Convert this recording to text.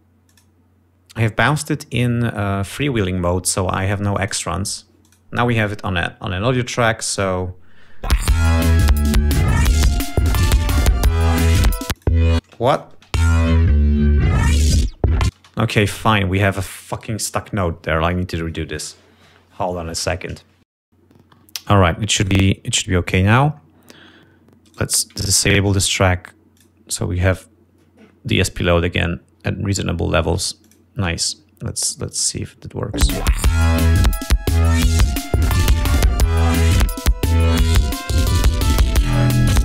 I have bounced it in freewheeling mode, so I have no extrons. Now we have it on an audio track, so what? Okay, fine, we have a fucking stuck note there. I need to redo this. Hold on a second. All right, it should be okay now. Let's disable this track so we have DSP load again at reasonable levels. Nice. Let's see if it works.